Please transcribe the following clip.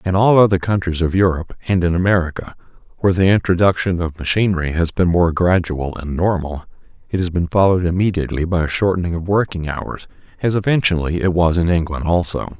in all other countries of Europe and in America, where the introduction of machinery has been more gradual and normal, it has been followed immediately by a shortening of working hours, as eventually it was in England also.